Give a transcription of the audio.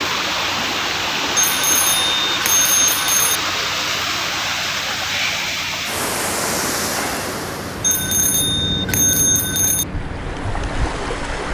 (no speech)